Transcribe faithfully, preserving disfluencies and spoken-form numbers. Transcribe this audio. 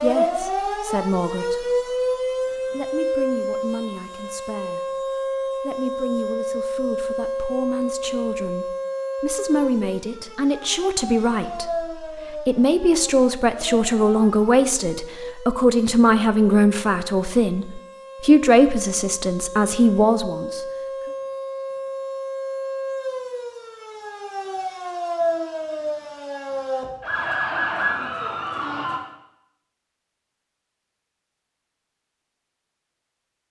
Yes, said Margaret. Let me bring you what money I can spare. Let me bring you a little food for that poor man's children. Missus Murray made it, and it's sure to be right. It may be a straw's breadth shorter or longer waisted, according to my having grown fat or thin. Hugh Draper's assistants, as he was once,